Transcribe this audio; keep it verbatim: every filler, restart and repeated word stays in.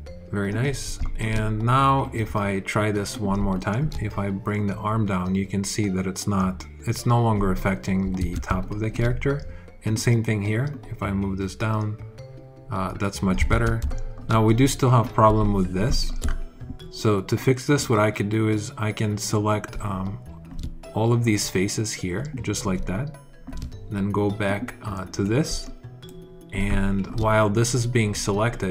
Very nice. And now if I try this one more time, if I bring the arm down, you can see that it's not, it's no longer affecting the top of the character. And same thing here, if I move this down, uh, that's much better. Now we do still have a problem with this. So to fix this, what I could do is I can select um, all of these faces here, just like that. And then go back uh, to this. And while this is being selected,